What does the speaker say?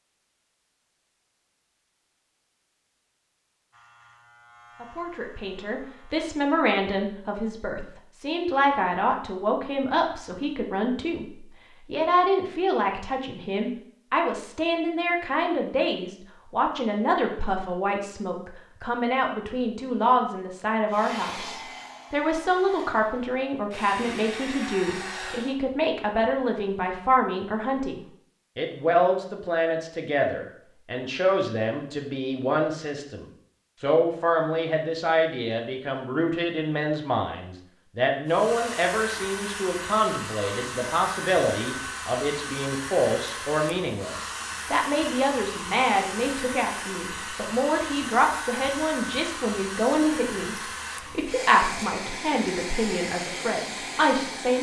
A portrait painter, this memorandum of his birth seemed like I'd ought to woke him up so he could run too. Yet I didn't feel like touching him. I was standing there kind of dazed, watching another puff of white smoke coming out between two logs in the side of our house. There was so little carpentering or cabinet making to do that he could make a better living by farming or hunting. It welds the planets together and shows them to be one system. So firmly had this idea become rooted in men's minds that no one ever seems to have contemplated the possibility of its being false or meaningless. That made the others mad and they took after me, but Mord he drops the head one just when he's going to hit me. If you ask my candid opinion as a friend, I should say